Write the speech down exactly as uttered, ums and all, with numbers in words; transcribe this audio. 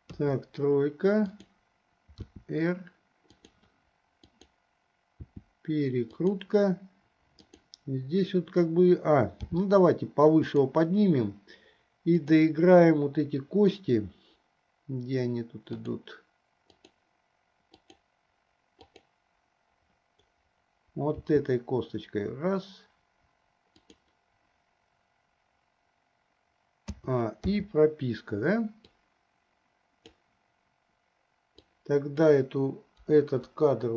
Так, тройка. R. Перекрутка. Здесь вот как бы... А, ну давайте повыше его поднимем. И доиграем вот эти кости. Где они тут идут? Вот этой косточкой. Раз. А, и прописка, да? Тогда эту, этот кадр